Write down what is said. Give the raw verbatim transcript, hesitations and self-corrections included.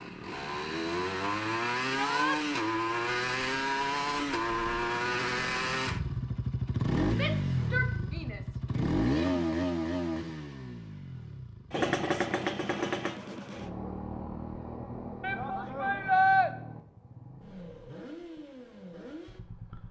(no speech)